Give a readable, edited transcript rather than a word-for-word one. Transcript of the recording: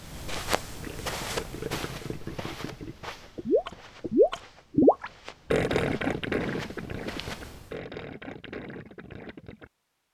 (no speech)